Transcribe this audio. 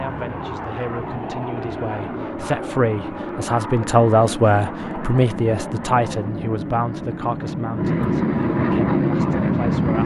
Adventures, the hero continued his way, set free, as has been told elsewhere. Prometheus, the Titan, who was bound to the Caucasus Mountains, and came at last to the place where